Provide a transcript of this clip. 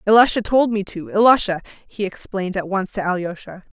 Elisha told me to. Elisha, he explained at once to Alyosha.